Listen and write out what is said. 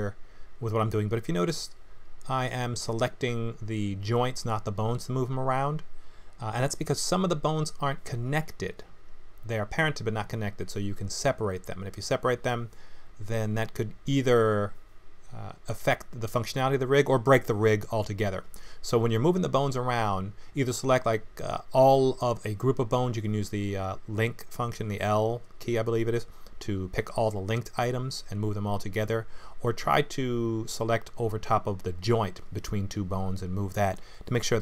with what I'm doing. But if you notice, I am selecting the joints, not the bones, to move them around. And that's because some of the bones aren't connected. They are parented but not connected, so you can separate them. And if you separate them, then that could either affect the functionality of the rig or break the rig altogether. So when you're moving the bones around, either select like all of a group of bones. You can use the link function, the L key I believe it is, to pick all the linked items and move them all together, or try to select over top of the joint between two bones and move that to make sure